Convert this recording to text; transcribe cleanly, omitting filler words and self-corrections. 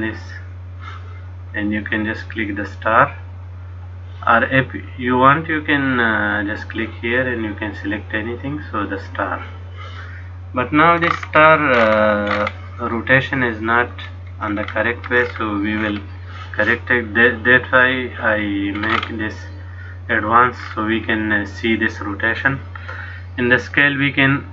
this, and you can just click the star, or if you want you can just click here and you can select anything, so the star. But now this star rotation is not on the correct way, so we will correct it. That's why I make this advanced, so we can see this rotation. In the scale we can